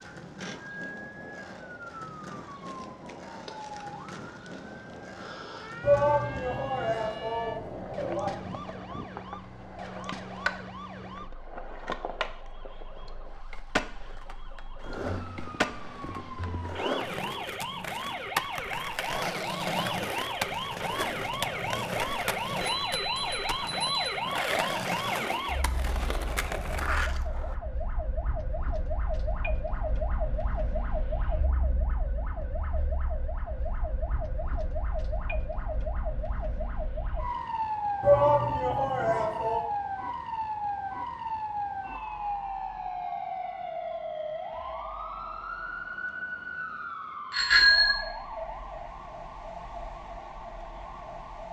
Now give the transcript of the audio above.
(no speech)